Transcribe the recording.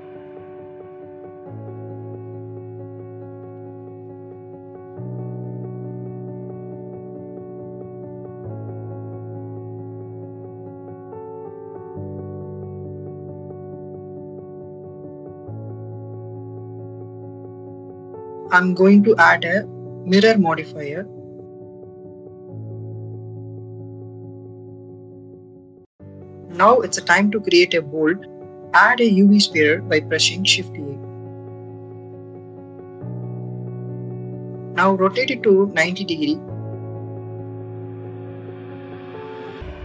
I'm going to add a mirror modifier. Now it's a time to create a bolt. Add a UV sphere by pressing Shift A. Now rotate it to 90 degrees.